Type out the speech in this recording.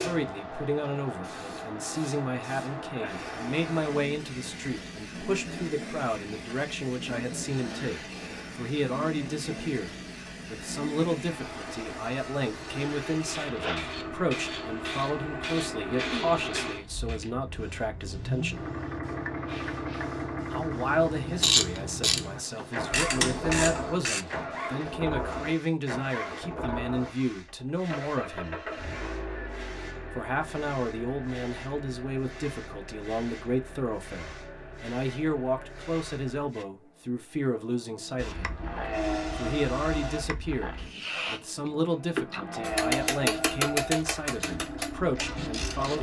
Hurriedly putting on an overcoat and seizing my hat and cane, I made my way into the street and pushed through the crowd in the direction which I had seen him take, for he had already disappeared. With some little difficulty, I at length came within sight of him, approached, and followed him closely, yet cautiously, so as not to attract his attention. How wild a history, I said to myself, is written within that bosom. Then came a craving desire to keep the man in view, to know more of him. For half an hour the old man held his way with difficulty along the great thoroughfare, and I here walked close at his elbow through fear of losing sight of him, for he had already disappeared. With some little difficulty I at length came within sight of him, approached, and followed